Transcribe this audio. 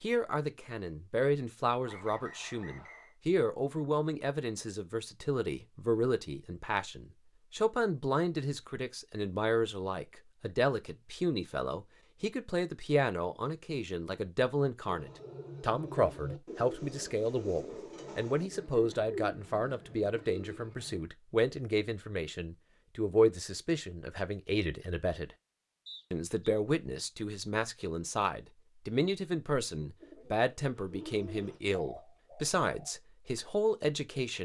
Here are the canon, buried in flowers of Robert Schumann. Here, overwhelming evidences of versatility, virility, and passion. Chopin blinded his critics and admirers alike. A delicate, puny fellow, he could play the piano on occasion like a devil incarnate. Tom Crawford helped me to scale the wall, and when he supposed I had gotten far enough to be out of danger from pursuit, went and gave information to avoid the suspicion of having aided and abetted. That bear witness to his masculine side. Diminutive in person, bad temper became him ill. Besides, his whole education